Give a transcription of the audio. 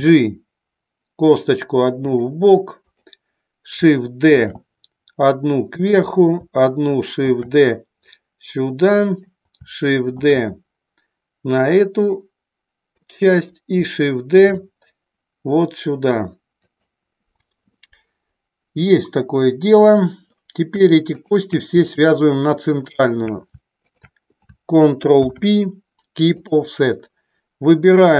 G, косточку одну в бок, Shift-D, одну кверху, одну Shift-D сюда, Shift-D на эту часть и Shift-D вот сюда. Есть такое дело. Теперь эти кости все связываем на центральную. Ctrl-P, Keep Offset. Выбираем